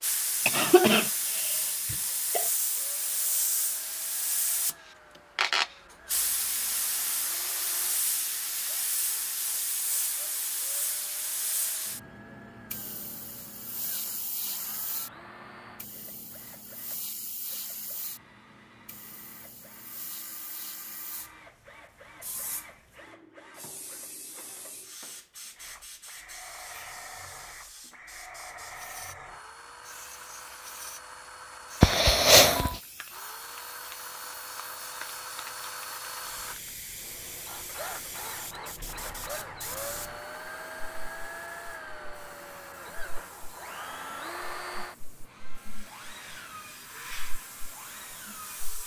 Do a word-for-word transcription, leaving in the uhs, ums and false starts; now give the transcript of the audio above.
(no speech)